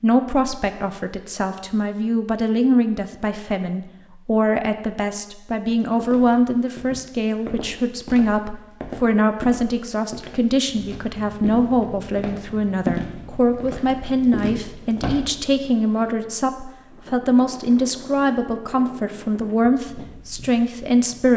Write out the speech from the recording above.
No prospect offered itself to my view but a lingering death by famine, or, at the best, by being overwhelmed in the first gale which should spring up, for in our present exhausted condition we could have no hope of living through another. Cork with my penknife, and each taking a moderate sup, felt the most indescribable comfort from the warmth, strength, and spirit